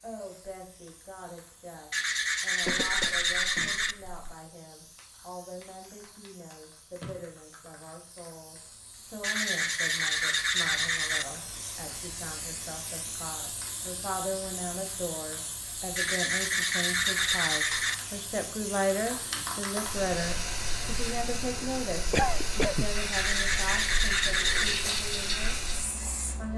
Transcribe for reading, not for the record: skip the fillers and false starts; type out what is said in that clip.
Oh, Bessie, God is just, and a lot of rest taken out by him. All the members he knows, the bitterness of our souls. So I am, said Margaret, smiling a little, as she found herself thus caught. Her father went out of doors, evidently to change his pipe. Her step grew lighter, then looked redder. She began to take notice. Instead of having a thought, instead of speaking to her,